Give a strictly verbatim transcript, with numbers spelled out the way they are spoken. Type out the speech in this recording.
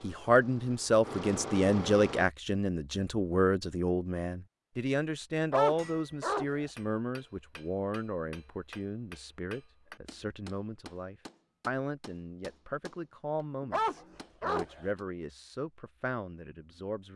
He hardened himself against the angelic action and the gentle words of the old man. Did he understand all those mysterious murmurs which warned or importuned the spirit at certain moments of life? Silent and yet perfectly calm moments, in which reverie is so profound that it absorbs